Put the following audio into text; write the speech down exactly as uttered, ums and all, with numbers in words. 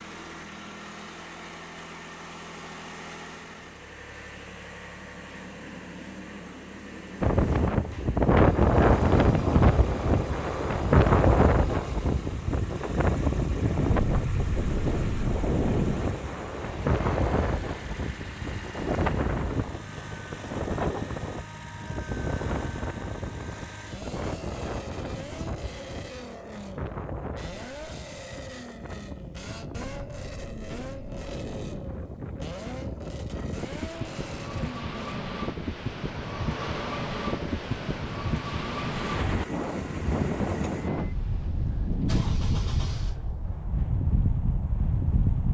(no speech)